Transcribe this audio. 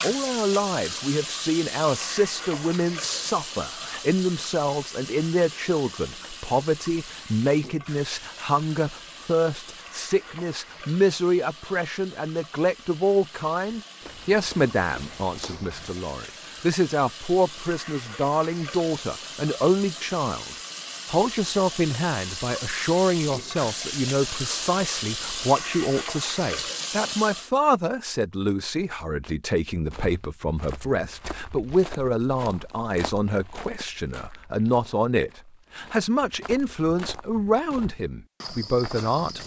All our lives we have seen our sister women suffer, in themselves and in their children, poverty, nakedness, hunger, thirst, sickness, misery, oppression, and neglect of all kinds?" "Yes, madame," answered Mr. Lorry. "This is our poor prisoner's darling daughter, an only child." Hold yourself in hand by assuring yourself that you know precisely what you ought to say. "That my father," said Lucy, hurriedly taking the paper from her breast, but with her alarmed eyes on her questioner and not on it, "has much influence around him. We both an aunt,